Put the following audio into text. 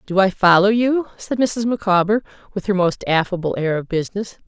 "Do I follow you?" said Mrs. Micawber, with her most affable air of business.